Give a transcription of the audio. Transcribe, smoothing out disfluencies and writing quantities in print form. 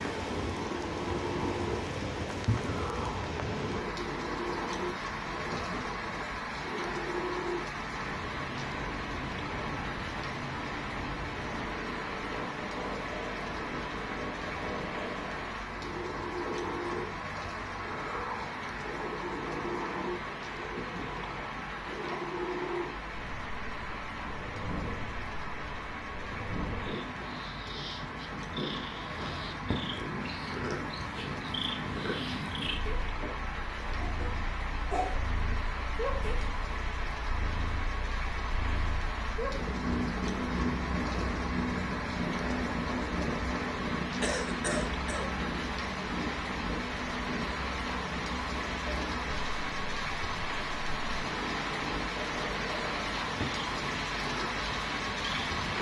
(no speech)